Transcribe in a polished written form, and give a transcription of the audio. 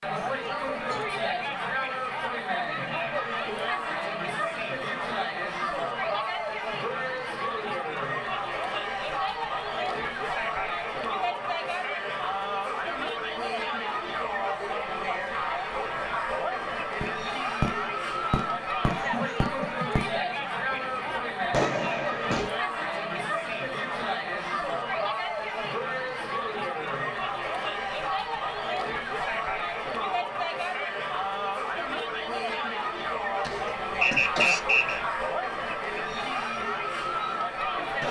(no speech)